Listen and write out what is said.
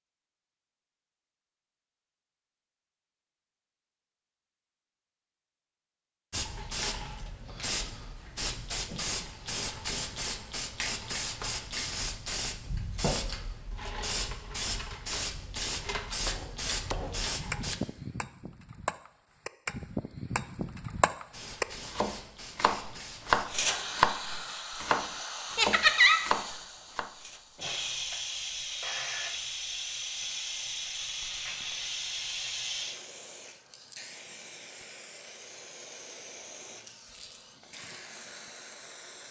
(no speech)